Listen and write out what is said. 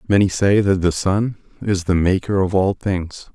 Many say that the sun is the maker of all things.